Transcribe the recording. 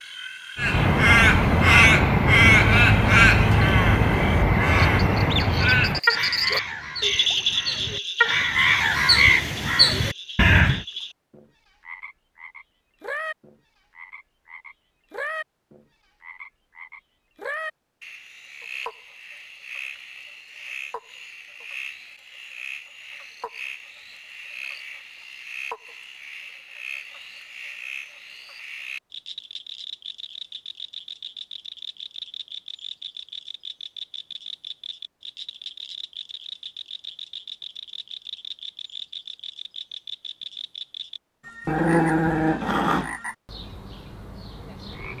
(no speech)